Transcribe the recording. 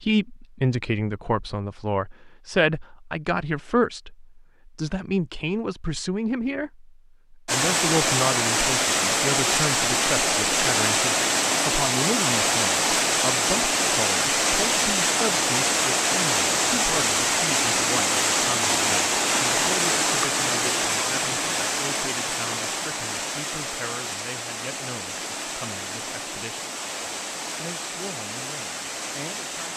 He, indicating the corpse on the floor, said, "I got here first. Does that mean Cain was pursuing him here?" And as the wolf nodded impatiently, the other turned to the chest with chattering teeth. Upon removing the snake, a buff-colored, pulsing substance was found, 2 particles fused into one at the time of death, and before this exhibition of it and having that ill-fated town was stricken with deeper terror than they had yet known since coming of this expedition. And a swirling rain, and